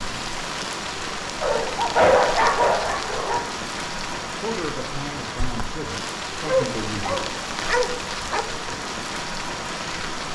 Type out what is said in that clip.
Quarter of a pound of brown sugar, something to use.